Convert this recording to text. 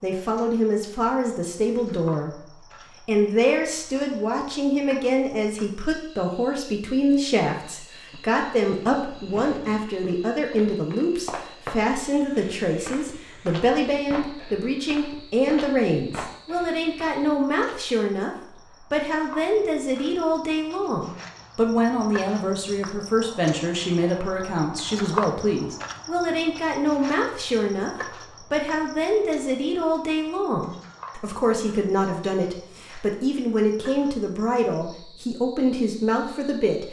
They followed him as far as the stable door, and there stood watching him again as he put the horse between the shafts, got them up one after the other into the loops, fastened the traces, the belly band, the breeching, and the reins. Well, it ain't got no mouth, sure enough. But how then does it eat all day long? But when, on the anniversary of her first venture, she made up her accounts, she was well pleased. Well, it ain't got no mouth, sure enough. But how then does it eat all day long? Of course, he could not have done it. But even when it came to the bridle, he opened his mouth for the bit,